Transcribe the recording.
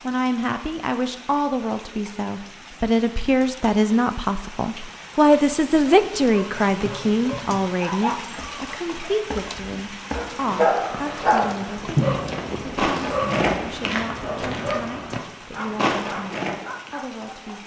When I am happy, I wish all the world to be so, but it appears that is not possible." "Why, this is a victory!" cried the king, all radiant. "A complete victory. Ah, that's quite another thing. You should not forget tonight that you are happy. All the world to be